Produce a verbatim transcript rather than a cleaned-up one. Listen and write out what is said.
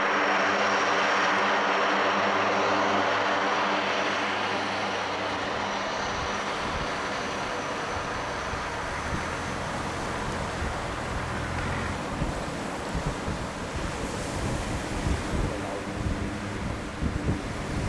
(no speech)